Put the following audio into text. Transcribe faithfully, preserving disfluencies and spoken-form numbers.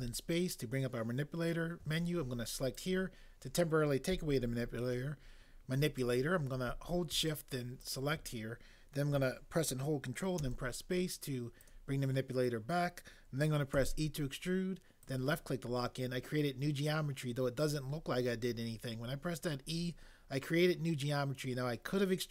in space to bring up our manipulator menu. I'm going to select here to temporarily take away the manipulator. Manipulator. I'm going to hold shift and select here. Then I'm going to press and hold control, then press space to bring the manipulator back. And then I'm going to press E to extrude, then left click to lock in. I created new geometry, though it doesn't look like I did anything. When I pressed that E, I created new geometry. Now I could have extruded